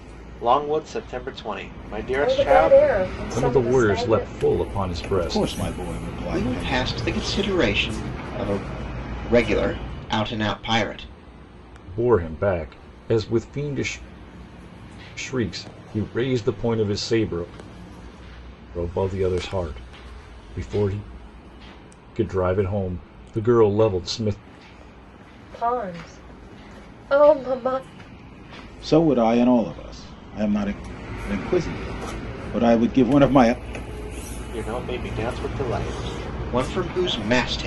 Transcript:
Longwood, September 20. My dearest child. One of the warriors leapt full upon his breast. Of course, my boy replied. We were past the consideration of a regular, out-and-out pirate. Bore him back, as with fiendish shrieks he raised the point of his saber above the other's heart. Before he could drive it home, the girl leveled Smith. Pawns. Oh, Mama. So would I and all of us. I am not inquisitive, but I would give one of my... You know, it made me dance with delight. One from whose masthead